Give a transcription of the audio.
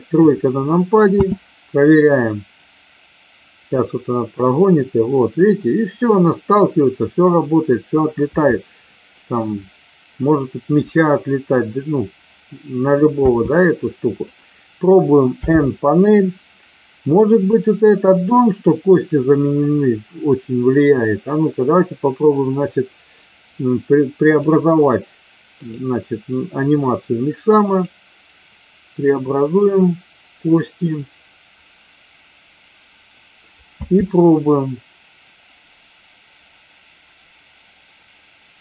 Тройка на нампаде. Проверяем. Сейчас вот она прогонится. Вот, видите, и все, она сталкивается, все работает, все отлетает. Там может от мяча отлетать, ну, на любого, да, эту штуку. Пробуем N-панель. Может быть, вот этот аддон, что кости заменены, очень влияет. А ну-ка, давайте попробуем, значит, преобразовать, значит, анимацию миксама. Преобразуем кости. И пробуем.